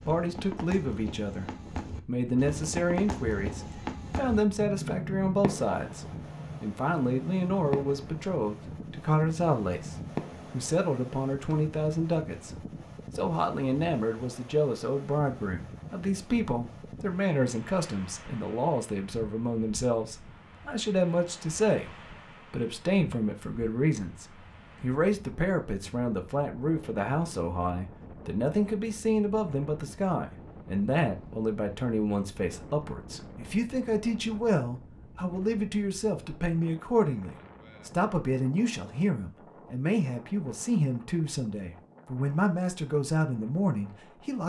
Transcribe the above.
Parties took leave of each other, made the necessary inquiries, found them satisfactory on both sides, and finally Leonora was betrothed to Carrizales, who settled upon her 20,000 ducats. So hotly enamored was the jealous old bridegroom of these people, their manners and customs, and the laws they observe among themselves. I should have much to say, but abstain from it for good reasons. He raised the parapets round the flat roof of the house so high that nothing could be seen above them but the sky, and that only by turning one's face upwards. If you think I teach you well, I will leave it to yourself to pay me accordingly. Stop a bit and you shall hear him, and mayhap you will see him too some day. For when my master goes out in the morning, he likes